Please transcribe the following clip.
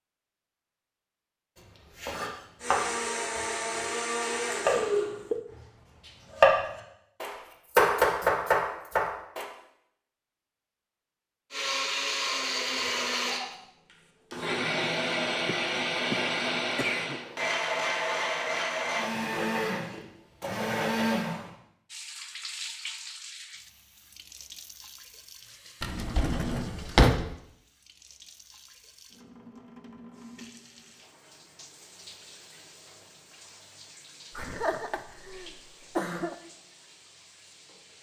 (no speech)